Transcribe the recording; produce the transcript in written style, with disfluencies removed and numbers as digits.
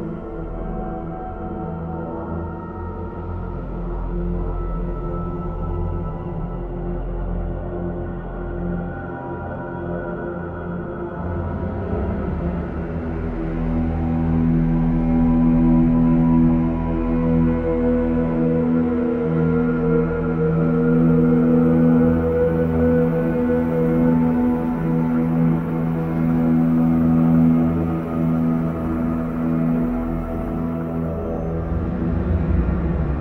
(no speech)